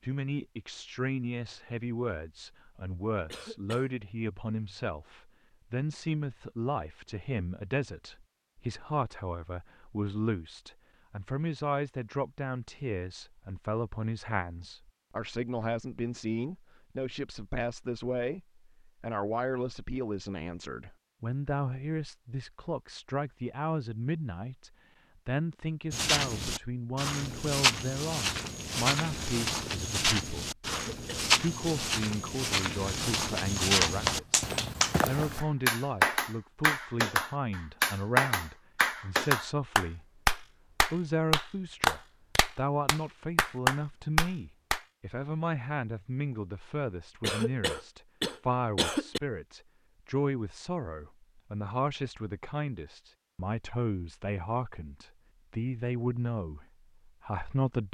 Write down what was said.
Too many extraneous heavy words and works loaded he upon himself, then seemeth life to him a desert. His heart, however, was loosed, and from his eyes there dropped down tears, and fell upon his hands. Our signal hasn't been seen, no ships have passed this way, and our wireless appeal isn't answered. When thou hearest this clock strike the hours at midnight, then thinkest thou between 1 and 12 thereon. My mouthpiece is of the people. Too coarsely and cordially do I talk for Angora rapids. Thereupon did Life look thoughtfully behind and around, and said softly, O Zarathustra, thou art not faithful enough to me. If ever my hand hath mingled the furthest with the nearest, fire with spirit, joy with sorrow, and the harshest with the kindest, my toes they hearkened, thee they would know. Hath not the